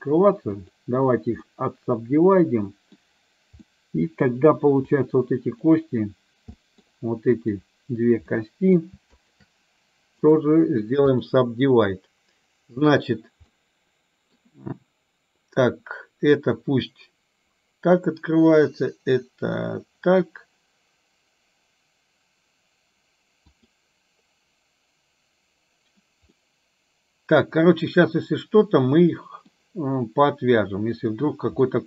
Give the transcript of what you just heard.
открываться. Давайте их отсабдивайдим. И тогда получается вот эти кости, вот эти две кости, тоже сделаем сабдивайд. Значит, так, это пусть так открывается, это так. Так, короче, сейчас, если что-то, мы их поотвяжем. Если вдруг какой-то